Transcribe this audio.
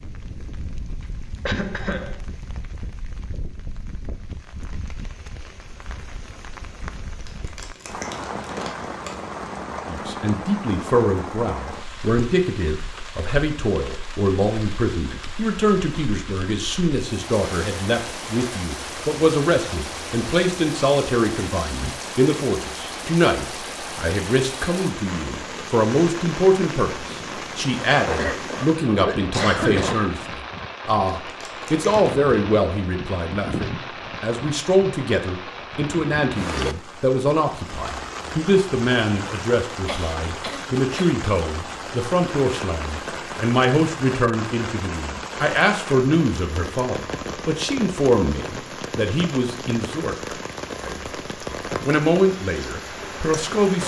And deeply furrowed brow were indicative of heavy toil or long imprisonment. He returned to Petersburg as soon as his daughter had left with you, but was arrested and placed in solitary confinement in the fortress. Tonight, I have risked coming to you for a most important purpose, she added, looking up into my face earnestly. Ah, it's all very well, he replied, laughing, as we strolled together into an anteroom that was unoccupied. To this the man addressed replied, in a cheery tone, the front door slammed, and my host returned into the room. I asked for news of her father, but she informed me that he was in Zurich. When a moment later, Praskovy